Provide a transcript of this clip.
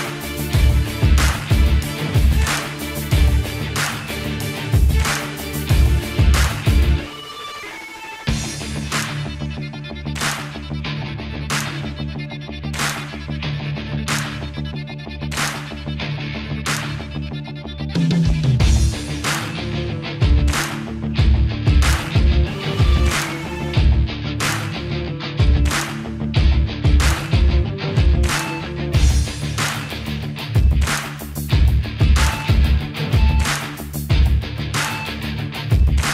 (no speech)